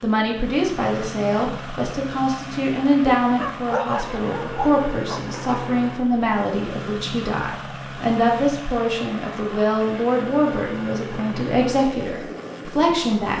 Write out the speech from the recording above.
The money produced by the sale was to constitute an endowment for a hospital for poor persons suffering from the malady of which he died, and of this portion of the will Lord Warburton was appointed executor. Reflection that